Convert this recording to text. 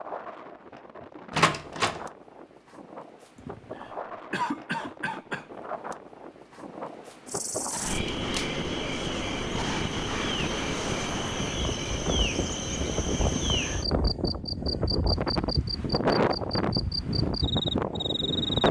(no speech)